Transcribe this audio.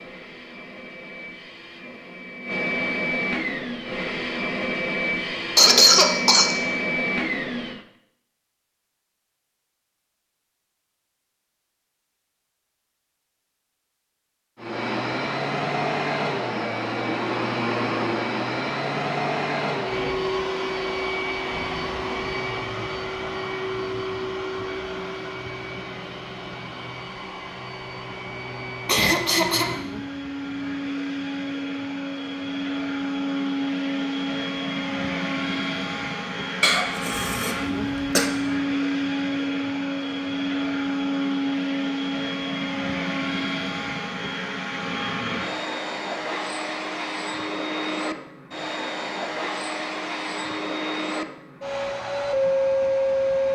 (no speech)